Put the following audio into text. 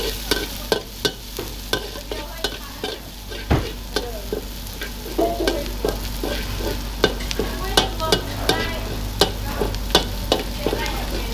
(no speech)